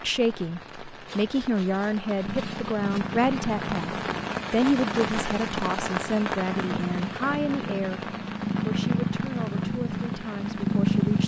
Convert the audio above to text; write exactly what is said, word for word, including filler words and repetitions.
shaking, making her yarn head hit the ground rat-a-tat-tat. Then he would give his head a toss and send Raggedy Ann high in the air, where she would turn over two or three times before she reached